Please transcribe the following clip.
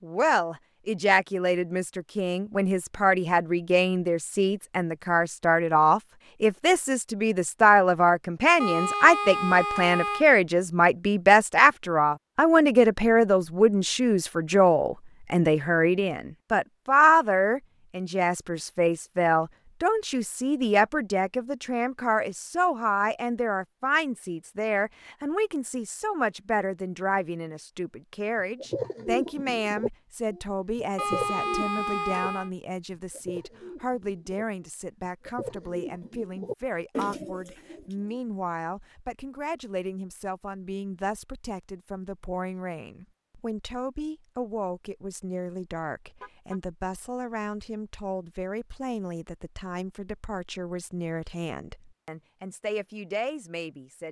"Well," ejaculated Mr. King when his party had regained their seats and the car started off, "if this is to be the style of our companions, I think my plan of carriages might be best after all. I want to get a pair of those wooden shoes for Joel." And they hurried in. "But, Father," and Jasper's face fell, "don't you see the upper deck of the tram car is so high and there are fine seats there, and we can see so much better than driving in a stupid carriage?" "Thank you, ma'am," said Toby as he sat timidly down on the edge of the seat, hardly daring to sit back comfortably and feeling very awkward meanwhile, but congratulating himself on being thus protected from the pouring rain. When Toby awoke, it was nearly dark, and the bustle around him told very plainly that the time for departure was near at hand. "And stay a few days, maybe," said